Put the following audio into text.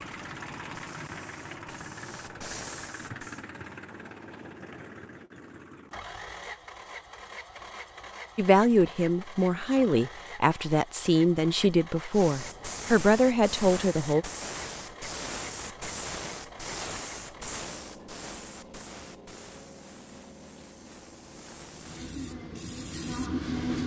She valued him more highly after that scene than she did before. Her brother had told her the whole